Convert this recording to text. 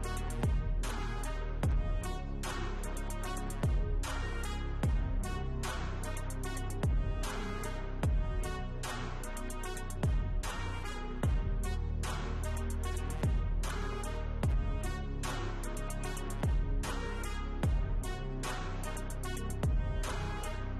(no speech)